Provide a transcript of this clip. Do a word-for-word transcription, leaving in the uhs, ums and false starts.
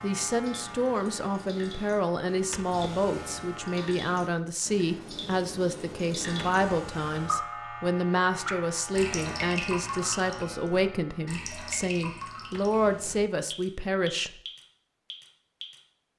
These sudden storms often imperil any small boats which may be out on the sea, as was the case in Bible times, when the Master was sleeping and his disciples awakened him, saying, "Lord, save us, we perish."